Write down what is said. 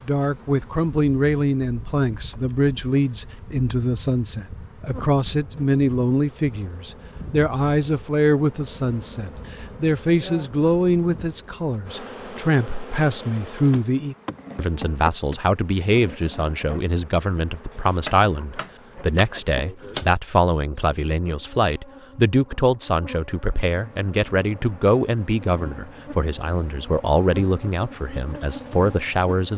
Dark, with crumbling railing and planks, the bridge leads into the sunset. Across it many lonely figures, their eyes aflare with the sunset, their faces glowing with its colors, tramp past me through the servants and vassals how to behave to Sancho in his government of the Promised Island. The next day, that following Clavileño's flight, the Duke told Sancho to prepare and get ready to go and be governor, for his islanders were already looking out for him as for the showers of